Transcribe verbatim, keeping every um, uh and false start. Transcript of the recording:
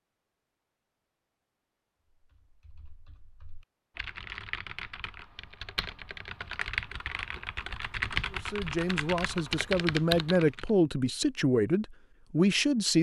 Sir James Ross has discovered the magnetic pole to be situated, we should see